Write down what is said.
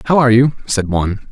"How are you?" said one.